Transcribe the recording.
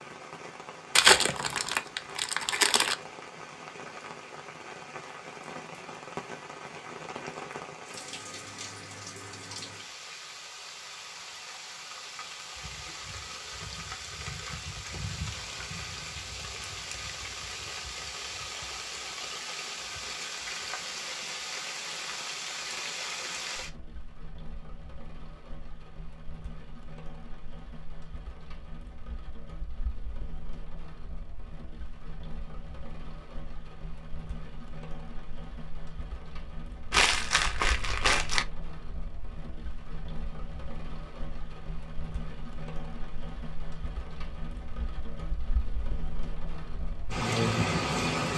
(no speech)